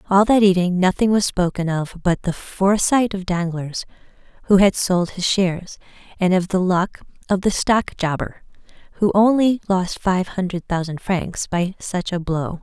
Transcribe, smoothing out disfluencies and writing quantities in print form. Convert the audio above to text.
All that evening nothing was spoken of but the foresight of Danglars, who had sold his shares, and of the luck of the stock jobber, who only lost 500,000 francs by such a blow.